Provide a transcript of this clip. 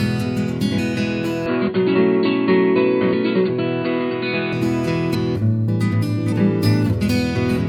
(no speech)